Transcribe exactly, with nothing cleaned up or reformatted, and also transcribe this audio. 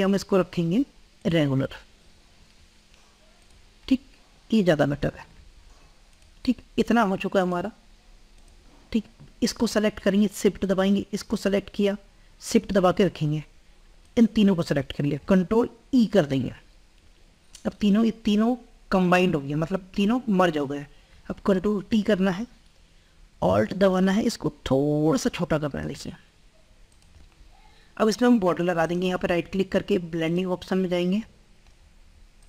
हम इसको रखेंगे रेगुलर। ठीक, ये ज़्यादा बेटर है। ठीक, इतना हो चुका है हमारा। ठीक, इसको सेलेक्ट करेंगे, शिफ्ट दबाएंगे, इसको सेलेक्ट किया, शिफ्ट दबा के रखेंगे, इन तीनों को सेलेक्ट कर लिया, कंट्रोल ई कर देंगे। अब तीनों ये तीनों कंबाइंड हो गया, मतलब तीनों मर्ज हो गए। अब कंट्रोल टी करना है, ऑल्ट दबाना है, इसको थोड़ा सा छोटा करना है। देखिए अब इसमें हम बॉर्डर लगा देंगे। यहाँ पर राइट क्लिक करके ब्लेंडिंग ऑप्शन में जाएंगे,